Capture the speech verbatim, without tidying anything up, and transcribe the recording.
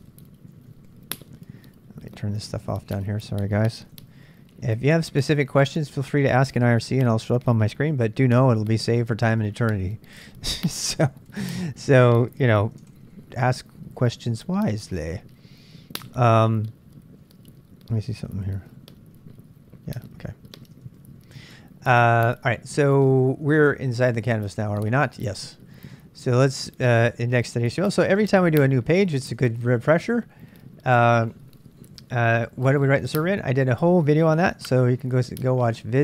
Let me turn this stuff off down here. Sorry, guys. If you have specific questions, feel free to ask in I R C and I'll show up on my screen, but do know it'll be saved for time and eternity. so, so, you know, ask questions wisely. Um, let me see something here. Yeah, okay. Uh, all right, so we're inside the canvas now, are we not? Yes. So let's uh, index that H T M L. So every time we do a new page, it's a good refresher. Uh, uh, what did we write the server in? I did a whole video on that, so you can go go watch vid.